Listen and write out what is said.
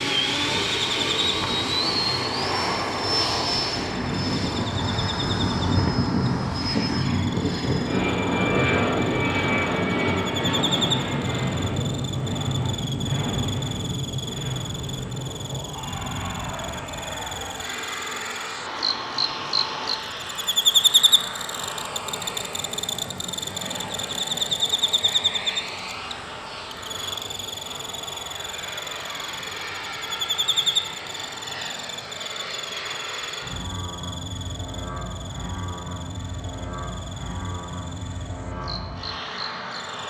(no speech)